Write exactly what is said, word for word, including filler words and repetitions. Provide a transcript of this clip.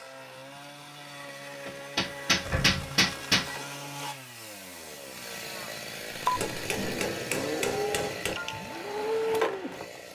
(no speech)